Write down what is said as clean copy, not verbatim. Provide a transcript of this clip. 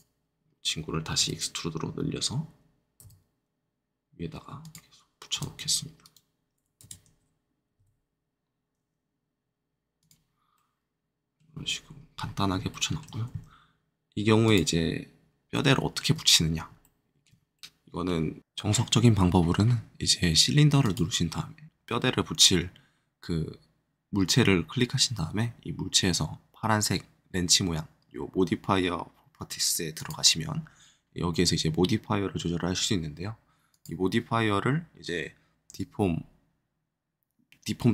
친구를 다시 익스트루드로 늘려서 위에다가 계속 붙여 놓겠습니다. 이런 식으로 간단하게 붙여 놨고요. 이 경우에 이제 뼈대를 어떻게 붙이느냐, 이거는 정석적인 방법으로는 이제 실린더를 누르신 다음에 뼈대를 붙일 그 물체를 클릭하신 다음에 이 물체에서 파란색 렌치 모양 요 모디파이어 프로퍼티스에 들어가시면 여기에서 이제 모디파이어를 조절할 수 있는데요. 이 모디파이어를 이제 디폼